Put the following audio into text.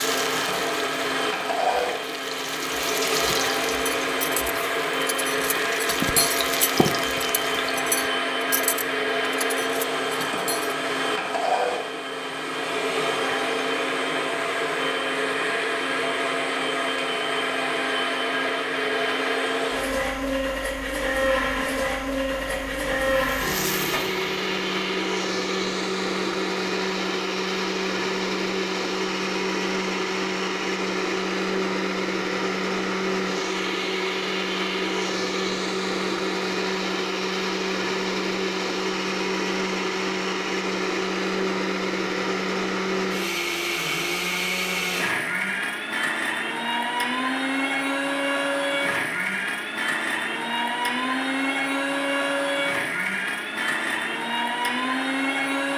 (no speech)